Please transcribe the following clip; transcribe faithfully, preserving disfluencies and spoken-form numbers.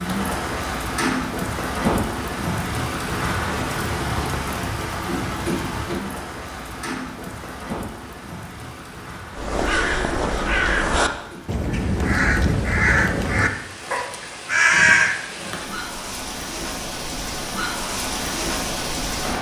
(no speech)